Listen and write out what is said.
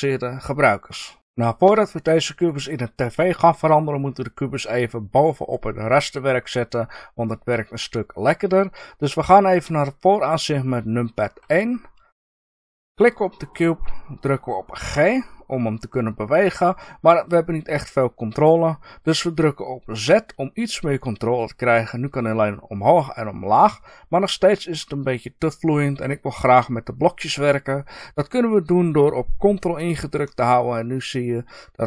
gebruikers. Nou, voordat we deze kubus in een tv gaan veranderen, moeten we de kubus even bovenop het rasterwerk zetten, want het werkt een stuk lekkerder. Dus we gaan even naar het vooraanzicht met numpad 1. Klikken op de cube, drukken we op G om hem te kunnen bewegen, maar we hebben niet echt veel controle. Dus we drukken op Z om iets meer controle te krijgen. Nu kan hij alleen omhoog en omlaag, maar nog steeds is het een beetje te vloeiend en ik wil graag met de blokjes werken. Dat kunnen we doen door op Ctrl ingedrukt te houden en nu zie je dat